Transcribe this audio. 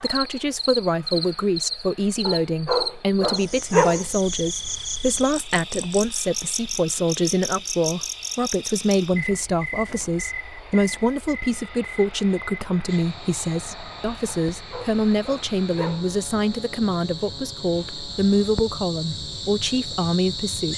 The cartridges for the rifle were greased for easy loading and were to be bitten by the soldiers. This last act at once set the sepoy soldiers in an uproar. Roberts was made one of his staff officers. "The most wonderful piece of good fortune that could come to me," he says. The officers, Colonel Neville Chamberlain was assigned to the command of what was called the Movable Column, or Chief Army of Pursuit.